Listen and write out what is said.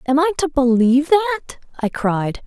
Am I to believe that? I cried.